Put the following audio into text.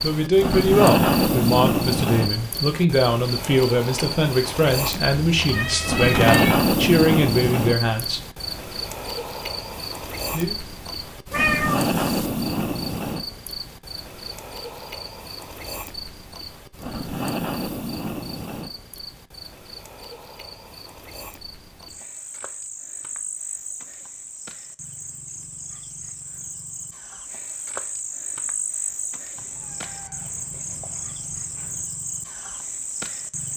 So we're doing pretty well, remarked Mr. Damon, looking down on the field where Mr. Fenwick's friends and the machinists were gathered, cheering and waving their hands.